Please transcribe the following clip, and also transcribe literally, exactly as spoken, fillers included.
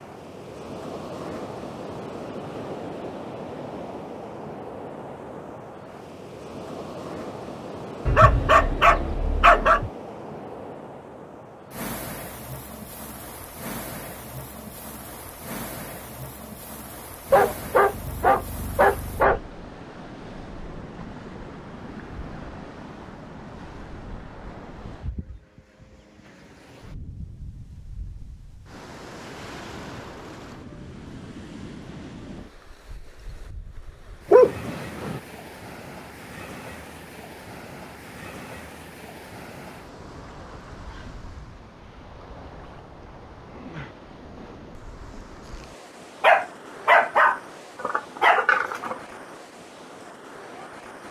(no speech)